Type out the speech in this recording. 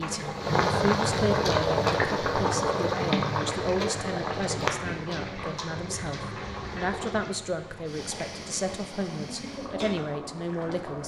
meeting. The food was cleared away along with a copper piece of good ale, in which the oldest tenant present, standing up, drank Madam's health, and after that was drunk they were expected to set off homewards. At any rate, no more liquor was